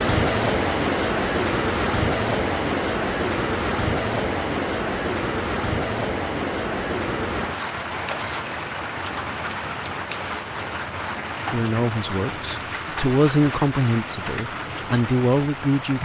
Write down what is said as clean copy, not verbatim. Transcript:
In all his works, to us incomprehensible, and do all the good you